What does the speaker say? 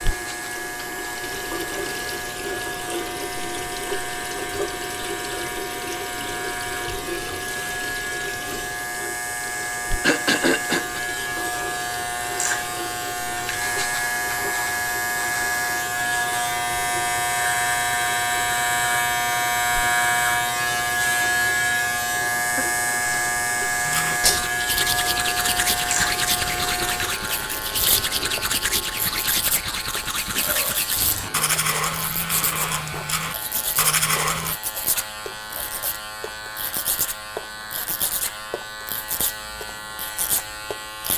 (no speech)